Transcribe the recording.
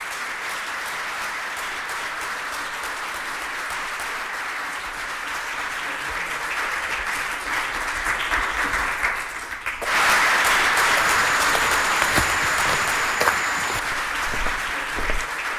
(no speech)